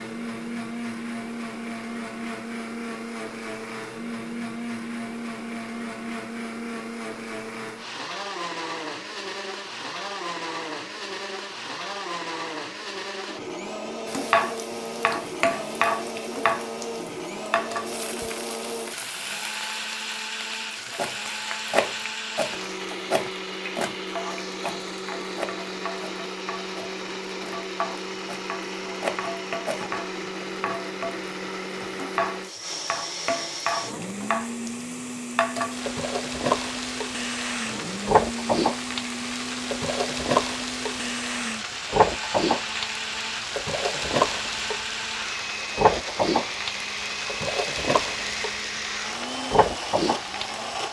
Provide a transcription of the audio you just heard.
(no speech)